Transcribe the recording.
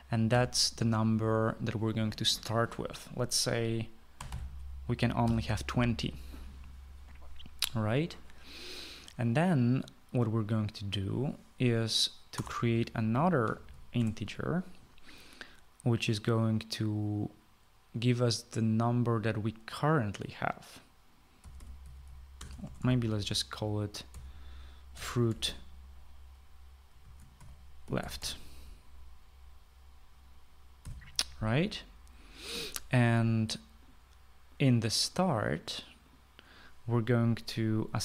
And that's the number that we're going to start with. Let's say we can only have 20, right? And then what we're going to do is to create another integer, which is going to give us the number that we currently have. Maybe let's just call it fruit left, right? And in the start, we're going to